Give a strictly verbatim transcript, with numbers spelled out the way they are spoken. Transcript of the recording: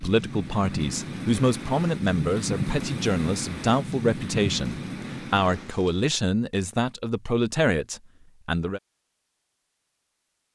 political parties, whose most prominent members are petty journalists of doubtful reputation. Our coalition is that of the proletariat, and the